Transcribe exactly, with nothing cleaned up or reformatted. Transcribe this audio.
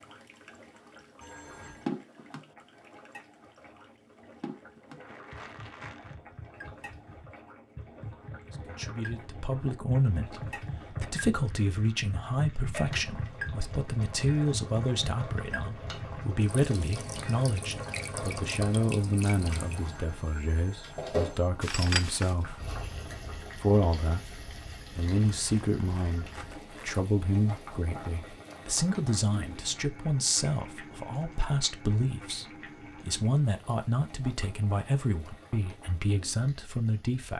Contributed to public ornament. The difficulty of reaching high perfection with but the materials of others to operate on will be readily acknowledged. But the shadow of the manner of these Defarges was dark upon himself. For all that, and in his secret mind, it troubled him greatly. A single design to strip oneself of all past beliefs is one that ought not to be taken by everyone and be exempt from their defects.